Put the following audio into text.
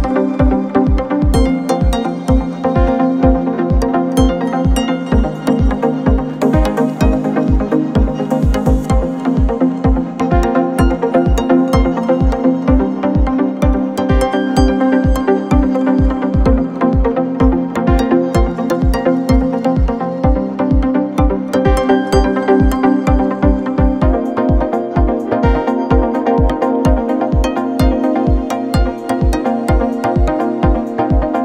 (no speech)